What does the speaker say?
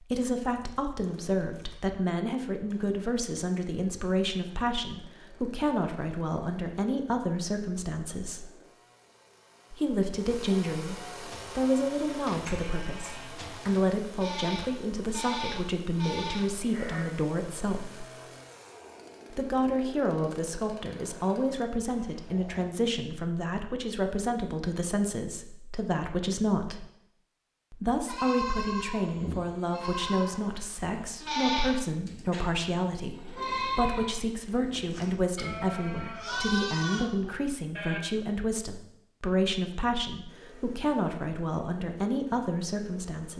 It is a fact often observed that men have written good verses under the inspiration of passion, who cannot write well under any other circumstances. He lifted it gingerly. There was a little knob for the purpose, and let it fall gently into the socket which had been made to receive it on the door itself. The god or hero of the sculptor is always represented in a transition from that which is representable to the senses to that which is not. Thus are we put in training for a love which knows not sex, nor person, nor partiality, but which seeks virtue and wisdom everywhere, to the end of increasing virtue and wisdom, inspiration of passion, who cannot write well under any other circumstances.